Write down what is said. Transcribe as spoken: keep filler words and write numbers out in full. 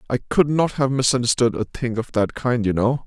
I could not have misunderstood a thing of that kind, you know.